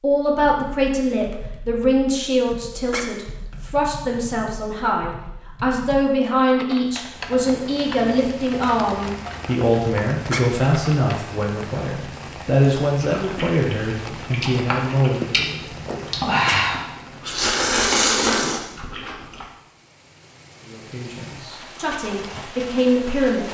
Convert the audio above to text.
All about the crater lip the ringed shields tilted, thrust themselves on high, as though behind each was an eager lifting arm. The old mare could go fast enough when required. That is, when Zed required her, and he had mowed. Trotting became the pyramid.